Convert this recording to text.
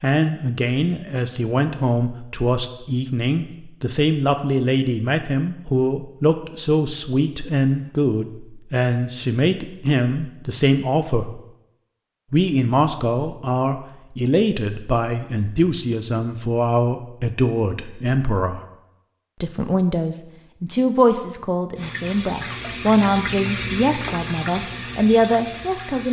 And again, as he went home towards evening, the same lovely lady met him who looked so sweet and good, and she made him the same offer. We in Moscow are elated by enthusiasm for our adored emperor. Different windows, and 2 voices called in the same breath, one answering, "Yes, godmother," and the other, "Yes, cousin."